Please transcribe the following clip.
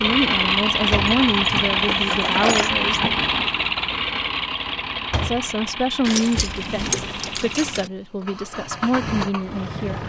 many animals as a warning to their would-be devourers. Possess some special means of defense, but this subject will be discussed more conveniently hereafter.